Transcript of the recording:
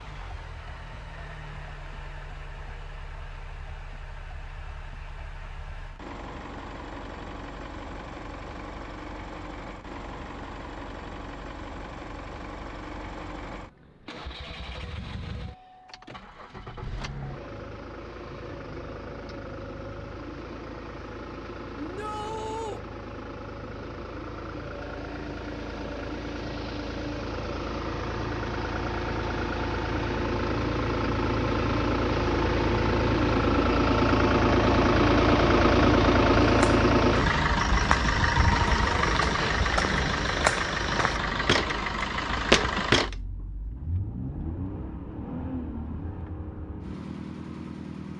(no speech)